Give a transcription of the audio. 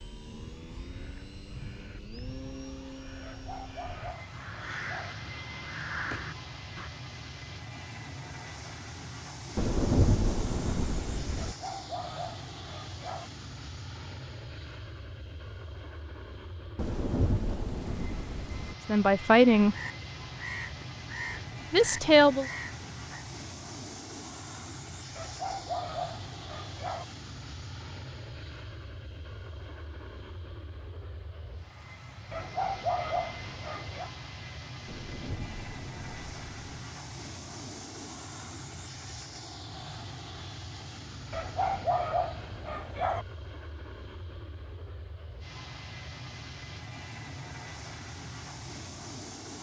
Then by fighting this tail will...